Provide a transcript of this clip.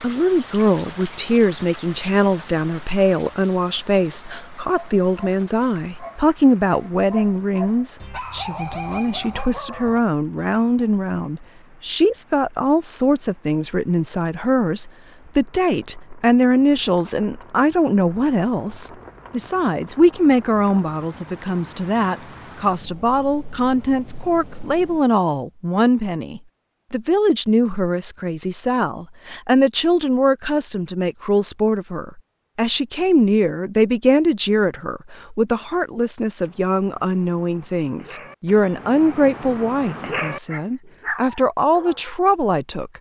The little girl, with tears making channels down her pale, unwashed face, caught the old man's eye. "Talking about wedding rings," she went on, as she twisted her own round and round. "She's got all sorts of things written inside hers. The date, and their initials, and I don't know what else. Besides, we can make our own bottles if it comes to that. Cost of bottle, contents, cork, label and all, 1 penny. The village knew her as Crazy Sal, and the children were accustomed to make cruel sport of her. As she came near, they began to jeer at her, with the heartlessness of young, unknowing things. 'You're an ungrateful wife,' they said, 'after all the trouble I took.